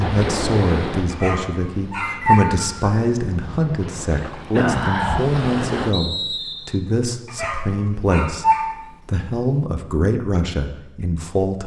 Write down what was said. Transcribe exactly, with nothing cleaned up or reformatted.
That sword these Bolsheviki from a despised and hunted sect less than four months ago to this supreme place, the helm of great Russia in full